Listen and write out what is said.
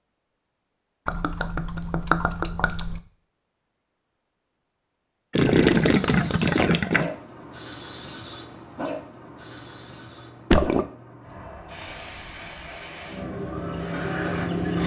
(no speech)